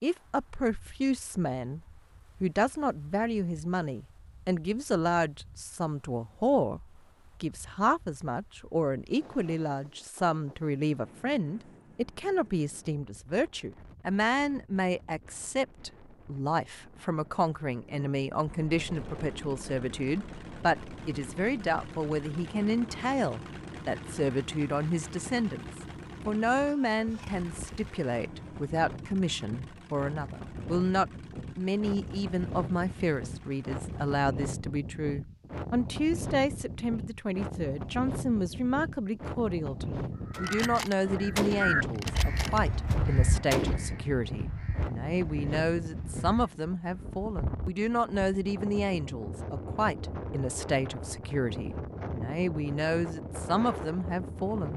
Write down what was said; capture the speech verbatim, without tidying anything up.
If a profuse man who does not value his money and gives a large sum to a whore gives half as much or an equally large sum to relieve a friend, it cannot be esteemed as virtue. A man may accept life from a conquering enemy on condition of perpetual servitude, but it is very doubtful whether he can entail that servitude on his descendants. For no man can stipulate without commission for another. Will not many even of my fairest readers allow this to be true? On Tuesday, September the twenty-third, Johnson was remarkably cordial to me. We do not know that even the angels are quite in a state of security. Nay, we know that some of them have fallen. We do not know that even the angels are quite in a state of security. Nay, we know that some of them have fallen.